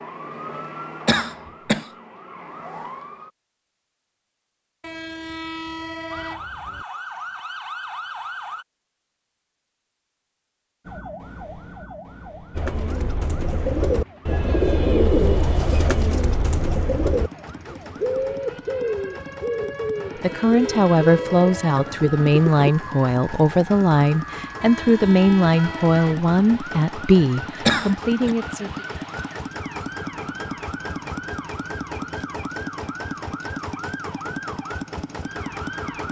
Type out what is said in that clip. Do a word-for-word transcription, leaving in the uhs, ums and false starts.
The current, however, flows out through the mainline coil over the line and through the mainline coil one at B, completing its circuit.